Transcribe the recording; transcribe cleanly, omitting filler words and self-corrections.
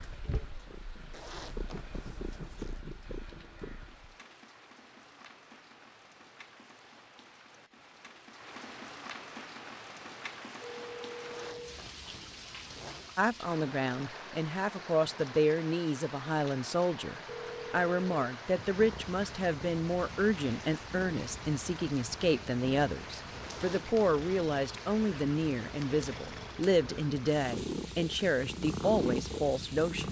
Half on the ground and half across the bare knees of a Highland soldier, I remarked that the rich must have been more urgent and earnest in seeking escape than the others, for the poor realized only the near and visible, lived in today, and cherished the always false notion